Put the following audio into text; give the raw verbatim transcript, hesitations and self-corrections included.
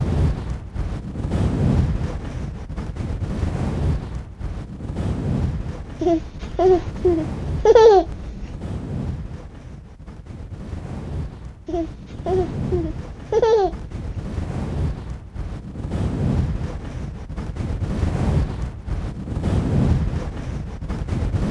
(no speech)